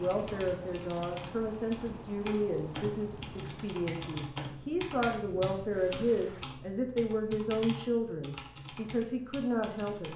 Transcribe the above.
welfare of their dogs from a sense of duty and business expediency. He saw to the welfare of his as if they were his own children, because he could not help it.